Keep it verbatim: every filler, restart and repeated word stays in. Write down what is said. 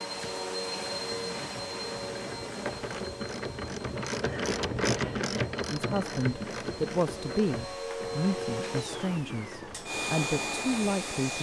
His husband, it was to be, meeting as strangers, and but too likely to